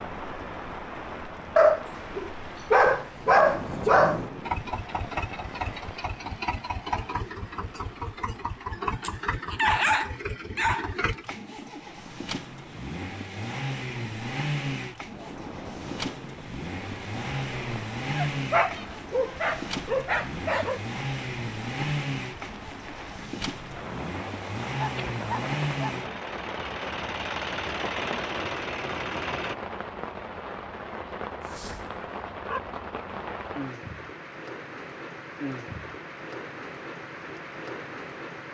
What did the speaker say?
Mm.